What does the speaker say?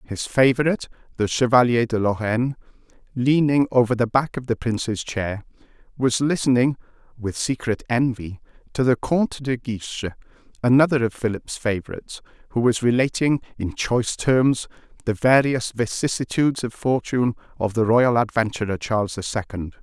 his favourite, the Chevalier de Lorraine, leaning over the back of the prince's chair, was listening, with secret envy, to the Comte de Guiche, another of Philip's favourites, who was relating, in choice terms, the various vicissitudes of fortune of the royal adventurer Charles II.